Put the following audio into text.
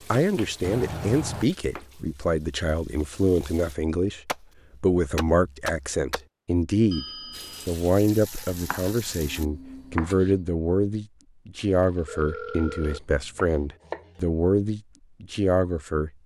"I understand it and speak it," replied the child in fluent enough English, but with a marked accent. Indeed, the wind-up of the conversation converted the worthy geographer into his best friend. The worthy geographer